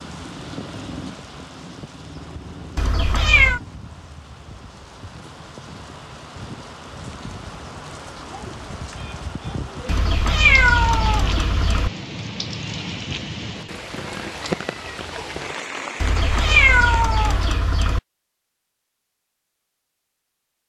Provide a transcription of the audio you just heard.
(no speech)